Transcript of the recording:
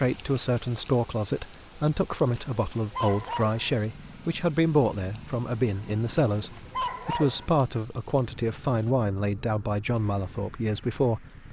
straight to a certain store closet and took from it a bottle of old dry sherry, which had been brought there from a bin in the cellars. It was part of a quantity of fine wine laid down by John Mallathorpe years before,